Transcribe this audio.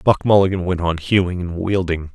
Buck Mulligan went on hewing and wielding.